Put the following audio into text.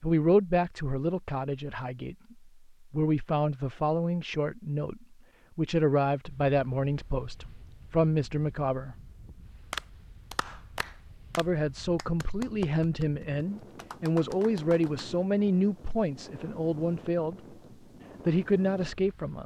and we rode back to her little cottage at Highgate, where we found the following short note, which had arrived by that morning's post, from Mr. Micawber. Micawber had so completely hemmed him in, and was always ready with so many new points if an old one failed, that he could not escape from